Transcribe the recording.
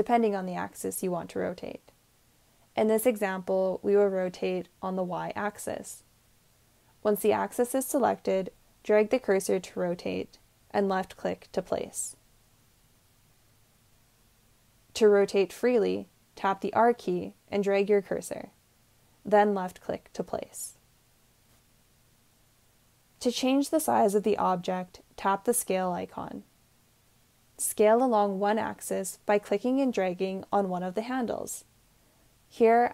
depending on the axis you want to rotate. In this example, we will rotate on the y-axis. Once the axis is selected, drag the cursor to rotate and left-click to place. To rotate freely, tap the R key and drag your cursor, then left-click to place. To change the size of the object, tap the scale icon. Scale along one axis by clicking and dragging on one of the handles. Here,